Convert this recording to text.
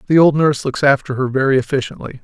The old nurse looks after her very efficiently.